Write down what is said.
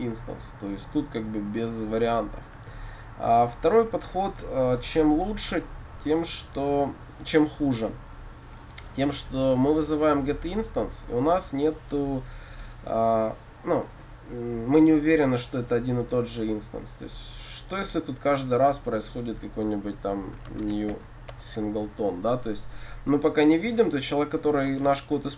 instance. То есть тут как бы без вариантов. Второй подход, чем лучше, чем хуже. Тем, что мы вызываем getInstance, и у нас нету, мы не уверены, что это один и тот же инстанс. То есть, что если тут каждый раз происходит какой-нибудь там new singleton, да, то есть мы пока не видим, то есть человек, который наш код использует,